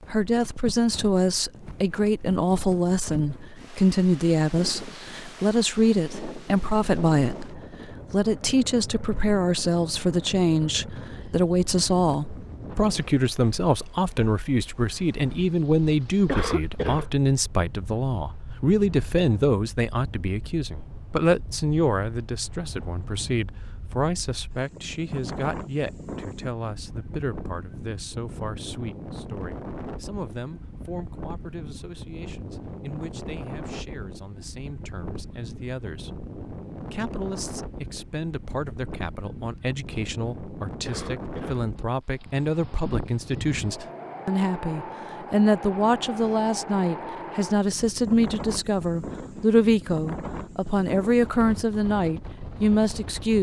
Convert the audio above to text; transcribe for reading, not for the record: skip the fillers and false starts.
Her death presents to us a great and awful lesson, continued the abbess. Let us read it and profit by it. Let it teach us to prepare ourselves for the change that awaits us all. Prosecutors themselves often refuse to proceed, and even when they do proceed, often in spite of the law, really defend those they ought to be accusing. But let Senora, the distressed one, proceed, for I suspect she has got yet to tell us the bitter part of this so far sweet story. Some of them form cooperative associations in which they have shares on the same terms as the others. Capitalists expend a part of their capital on educational, artistic, philanthropic, and other public institutions. Unhappy, and that the watch of the last night has not assisted me to discover, Ludovico, upon every occurrence of the night, you must excuse